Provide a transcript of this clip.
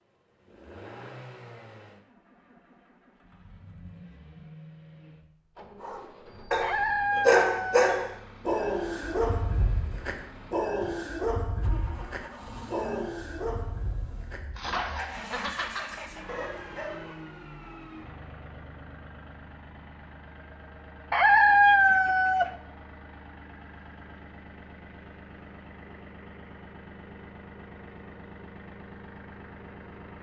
(no speech)